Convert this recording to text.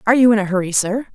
Are you in a hurry, sir?